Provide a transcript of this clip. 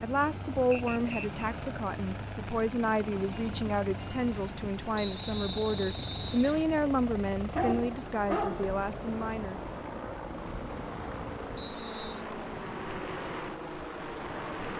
At last the bollworm had attacked the cotton, the poison ivy was reaching out its tendrils to entwine the summer border, the millionaire lumberman, thinly disguised as the Alaskan miner,